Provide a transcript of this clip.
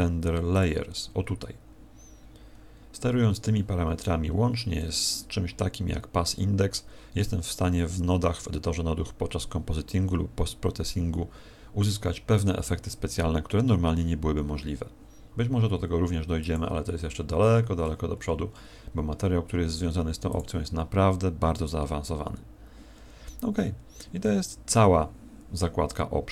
Render Layers, o tutaj. Sterując tymi parametrami łącznie z czymś takim jak Pass Index, jestem w stanie w nodach, w edytorze nodów podczas compositingu lub post-processingu uzyskać pewne efekty specjalne, które normalnie nie byłyby możliwe. Być może do tego również dojdziemy, ale to jest jeszcze daleko, daleko do przodu, bo materiał, który jest związany z tą opcją, jest naprawdę bardzo zaawansowany. OK, i to jest cała zakładka Options.